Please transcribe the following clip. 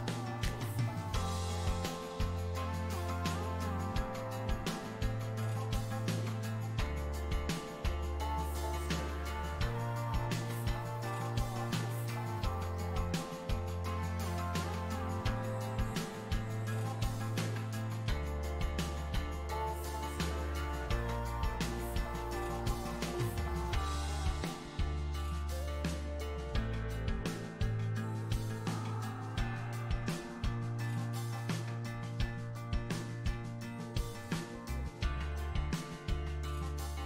(no speech)